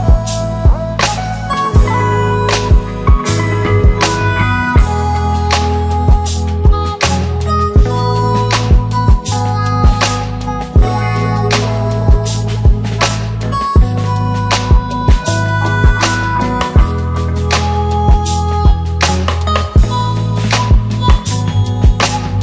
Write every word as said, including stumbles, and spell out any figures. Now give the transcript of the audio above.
(no speech)